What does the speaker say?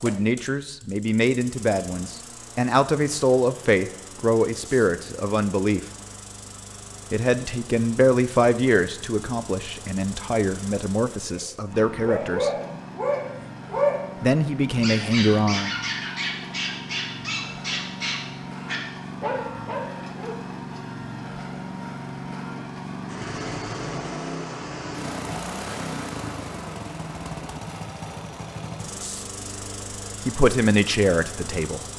Good natures may be made into bad ones, and out of a soul of faith grow a spirit of unbelief. It had taken barely 5 years to accomplish an entire metamorphosis of their characters. Then he became a hanger-on. He put him in a chair at the table,